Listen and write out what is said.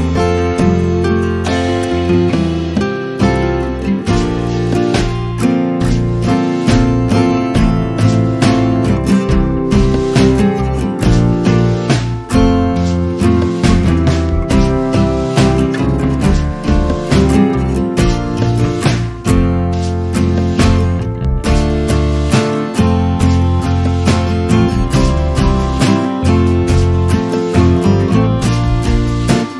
(no speech)